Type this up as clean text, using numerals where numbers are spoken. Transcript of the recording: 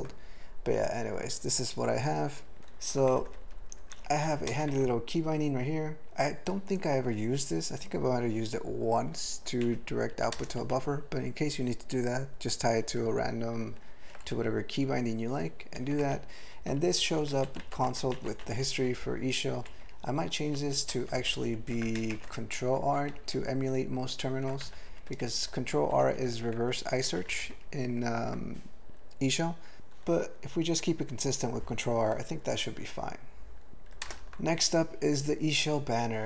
But yeah, anyways, this is what I have. So I have a handy little key binding right here. I don't think I ever used this. I think I might have used it once to direct output to a buffer, but in case you need to do that, just tie it to a random, to whatever key binding you like, and do that. And this shows up console with the history for eShell. I might change this to actually be Control-R to emulate most terminals, because Control-R is reverse iSearch in eShell. But if we just keep it consistent with Control-R, I think that should be fine. Next up is the eShell banner.